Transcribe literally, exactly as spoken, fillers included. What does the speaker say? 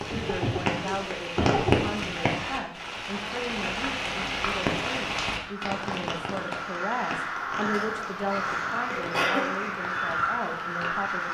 resulting in a sort of caress under which the delicate fibers all laid themselves out in their proper